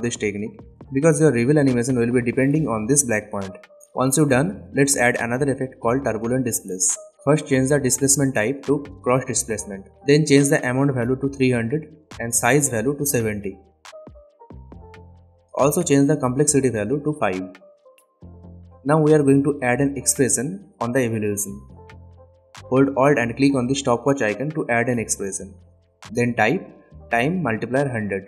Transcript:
this technique because your reveal animation will be depending on this black point. Once you're done, let's add another effect called turbulent displace. First change the displacement type to cross displacement. Then change the amount value to 300 and size value to 70. Also change the complexity value to 5. Now we are going to add an expression on the evaluation. Hold Alt and click on the stopwatch icon to add an expression. Then type time multiplier 100.